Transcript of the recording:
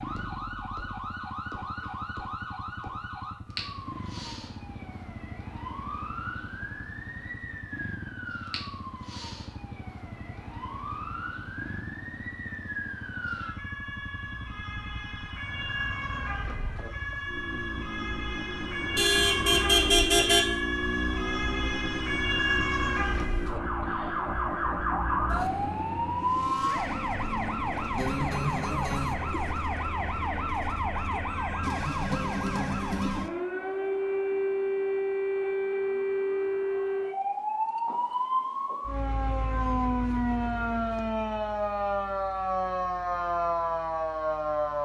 (no speech)